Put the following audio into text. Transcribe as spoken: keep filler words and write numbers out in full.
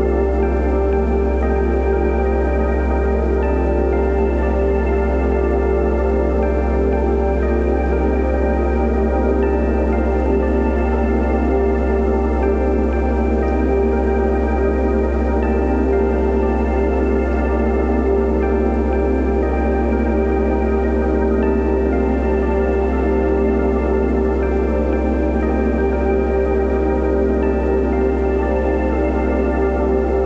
(no speech)